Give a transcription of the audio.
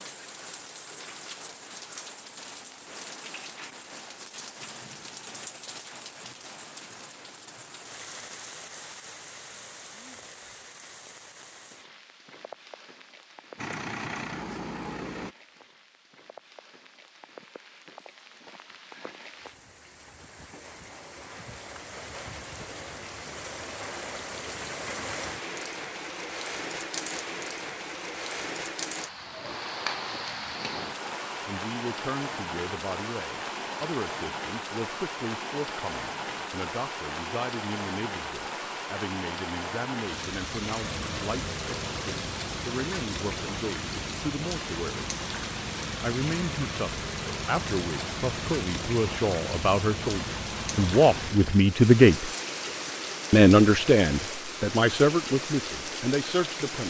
When we return to where the body lay, other assistants were quickly forthcoming, and a doctor residing in the neighborhood, having made an examination and pronounced life threatening, the remains were conveyed to the mortuary. I remained to supper, after which Puff Curly threw a shawl about her shoulders and walked with me to the gate. Men understand that my servant was missing, and they searched the premises.